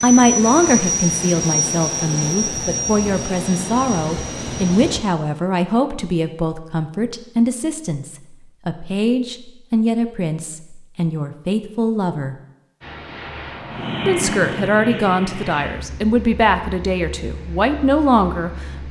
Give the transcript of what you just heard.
I might longer have concealed myself from you, but for your present sorrow, in which, however, I hope to be of both comfort and assistance, a page and yet a prince, and your faithful lover. Skirt had already gone to the dyer's, and would be back in a day or two, white no longer,